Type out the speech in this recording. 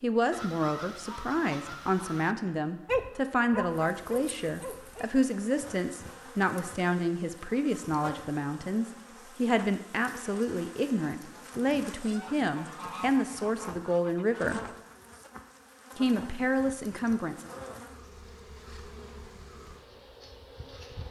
He was, moreover, surprised, on surmounting them, to find that a large glacier, of whose existence, notwithstanding his previous knowledge of the mountains, he had been absolutely ignorant, lay between him and the source of the Golden River. Came a perilous encumbrance.